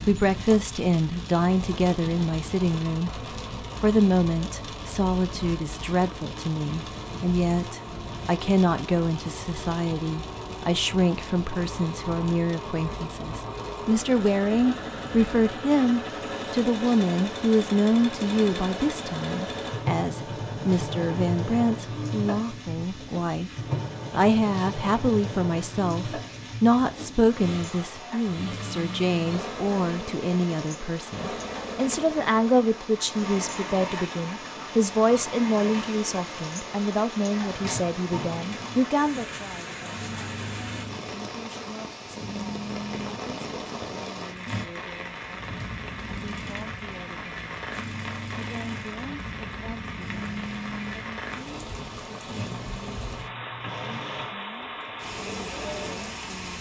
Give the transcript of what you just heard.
We breakfast and dine together in my sitting room. For the moment, solitude is dreadful to me, and yet I cannot go into society. I shrink from persons who are mere acquaintances. Mr. Waring referred him to the woman who is known to you by this time as Mr. Van Brandt's lawful wife. I have, happily for myself, not spoken of this feeling to Sir James or to any other person. Instead of the anger with which he was prepared to begin, his voice involuntarily softened, and without knowing what he said, he began, "You can but try, and if you should not succeed, I can suppose it only means to go there in a hurry, and to inform periodical meetings. Sir John Jones would want to be there, but he feels it would be inconvenient. If you should know, I am very well pleased